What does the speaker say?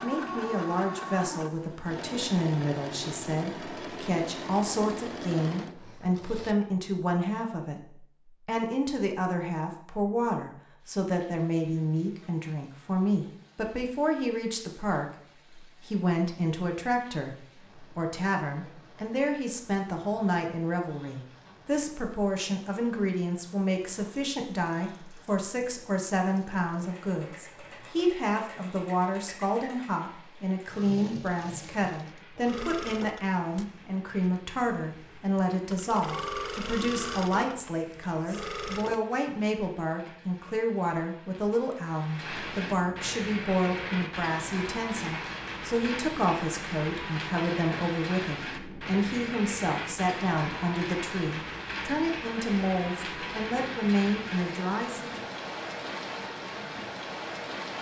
"Make me a large vessel with a partition in the middle," she said, "catch all sorts of game, and put them into one half of it, and into the other half pour water, so that there may be meat and drink for me." But before he reached the park he went into a traktor, or tavern, and there he spent the whole night in revelry. "This proportion of ingredients will make sufficient dye for 6 or 7 pounds of goods. Heat half of the water scalding hot in a clean brass kettle, then put in the alum and cream of tartar, and let it dissolve. To produce a light slate color, boil white maple bark in clear water with a little alum. The bark should be boiled in a brass utensil." So he took off his coat and covered them over with it, and he himself sat down under the tree. "Turn it into molds and let it remain in a dry